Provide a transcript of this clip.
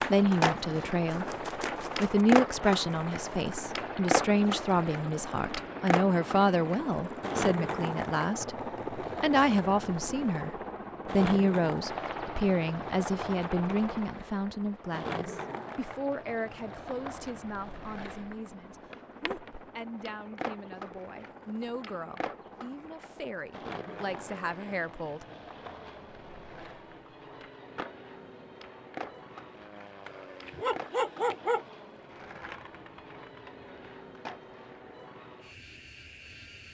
Then he went to the trail, with a new expression on his face and a strange throbbing in his heart. "I know her father well," said McLean at last, "and I have often seen her." Then he arose, peering as if he had been drinking at the fountain of gladness. Before Eric had closed his mouth on his amazement, whoop, and down came another boy. No girl, even a fairy, likes to have her hair pulled.